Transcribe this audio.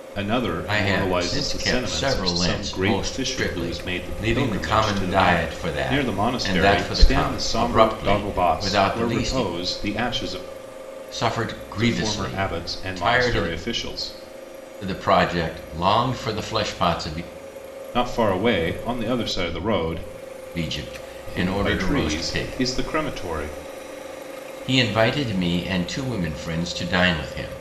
Another immortalizes the sentiments of some great fisher who has made the leaving the common diet for that, near the monastery, and that for the stand the somber Dagobas, without where repose the ashes of suffered grievously, former abbots and monastery officials. The project longed for the flesh pots of not far away, on the other side of the road, Egypt, in order to roast pig, is the crematory. He invited me and 2 women friends to dine with him.